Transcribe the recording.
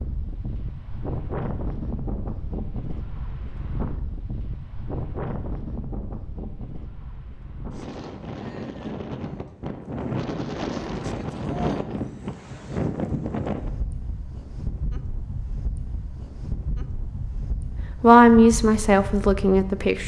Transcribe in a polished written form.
While I amuse myself with looking at the picture